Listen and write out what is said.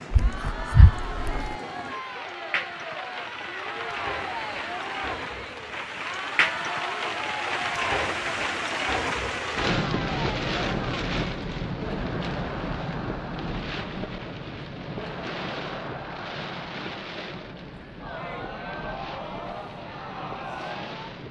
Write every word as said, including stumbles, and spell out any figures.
(no speech)